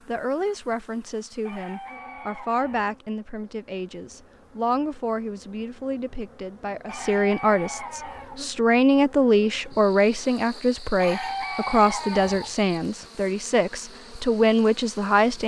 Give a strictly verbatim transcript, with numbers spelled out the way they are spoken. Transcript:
The earliest references to him are far back in the primitive ages, long before he was beautifully depicted by Assyrian artists, straining at the leash or racing after his prey across the desert sands, thirty-six, to win which is the highest